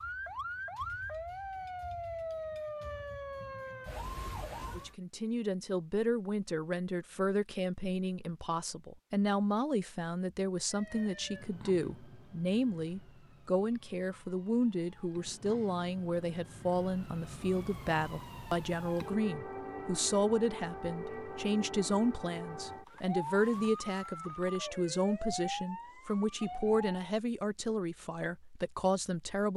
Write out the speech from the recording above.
which continued until bitter winter rendered further campaigning impossible. And now Molly found that there was something that she could do, namely, go and care for the wounded who were still lying where they had fallen on the field of battle by General Greene, who saw what had happened, changed his own plans, and diverted the attack of the British to his own position, from which he poured in a heavy artillery fire that caused them terrible